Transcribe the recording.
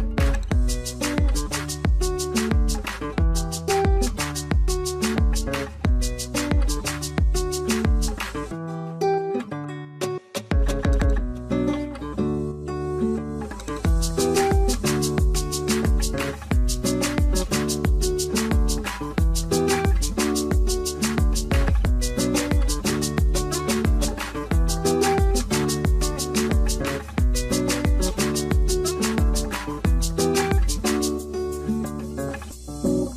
(no speech)